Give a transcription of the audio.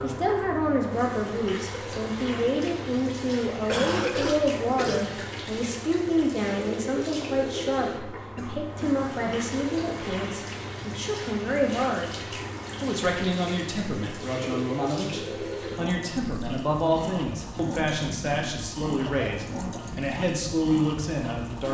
He still had on his rubber boots, so he waded into a little pool of water and was stooping down when something quite sharp picked him up by the seat of the pants and shook him very hard. I was reckoning on your temperament, Rodyon Romanovich. On your temperament above all things. Old-fashioned sash is slowly raised, and a head slowly looks in out of the dark